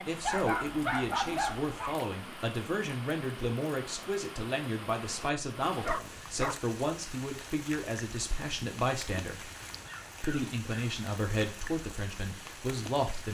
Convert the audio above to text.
If so, it would be a chase worth following, a diversion rendered the more exquisite to Lanyard by the spice of novelty, since for once he would figure as a dispassionate bystander. Pretty inclination of her head toward the Frenchman was lost in